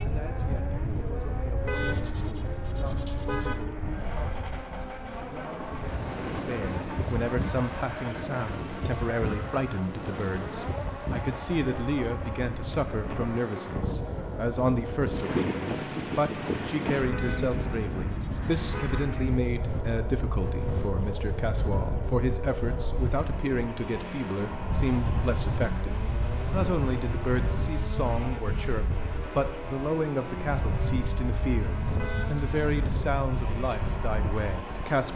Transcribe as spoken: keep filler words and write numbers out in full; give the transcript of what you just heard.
Whenever some passing sound temporarily frightened the birds, I could see that Leah began to suffer from nervousness, as on the first occasion, but she carried herself bravely. This evidently made a difficulty for Mister Caswall, for his efforts, without appearing to get feebler, seemed less effective. Not only did the birds cease song or chirp, but the lowing of the cattle ceased in the fields, and the varied sounds of life died away. Caswall